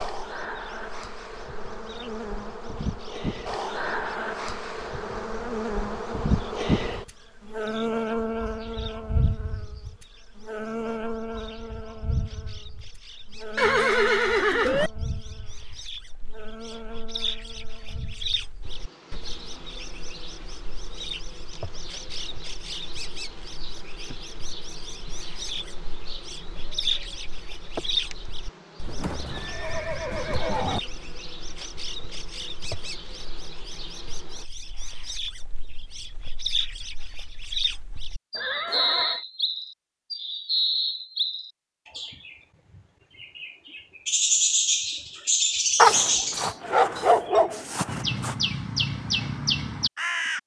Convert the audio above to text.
(no speech)